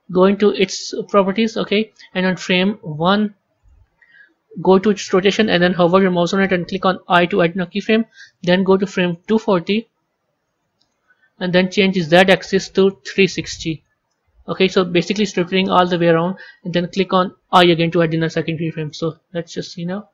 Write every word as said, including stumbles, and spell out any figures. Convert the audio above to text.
go into its properties, okay, and on frame one go to its rotation and then hover your mouse on it and click on I to add a keyframe. Then go to frame two forty and then change Z axis to three sixty. Okay, so basically it's rotating all the way around, and then click on I again to add in a second keyframe. So let's just see now.